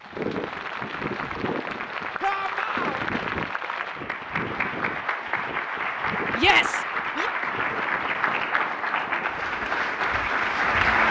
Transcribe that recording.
Yes!